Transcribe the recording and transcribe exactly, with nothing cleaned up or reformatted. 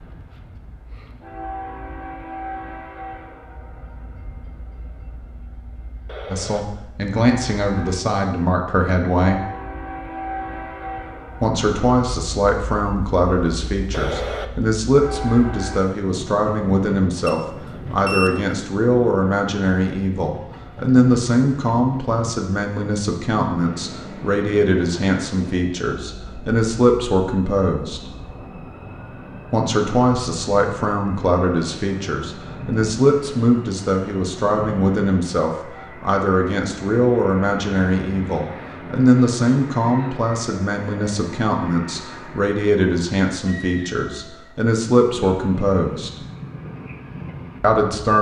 Vessel and glancing over the side to mark her headway. Once or twice a slight frown clouded his features, and his lips moved as though he was striving within himself, either against real or imaginary evil, and then the same calm, placid manliness of countenance radiated his handsome features, and his lips were composed. Once or twice a slight frown clouded his features, and his lips moved as though he was striving within himself, either against real or imaginary evil, and then the same calm, placid manliness of countenance radiated his handsome features, and his lips were composed. Shouted sternly